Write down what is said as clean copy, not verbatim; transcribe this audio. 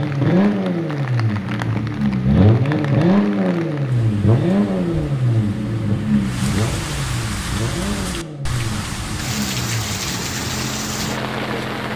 (no speech)